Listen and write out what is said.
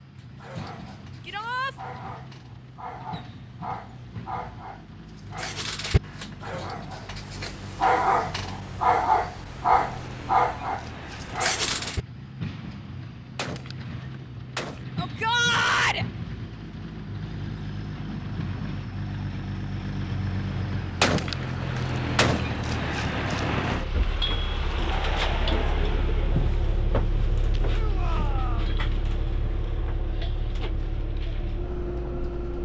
Get off! Oh, God!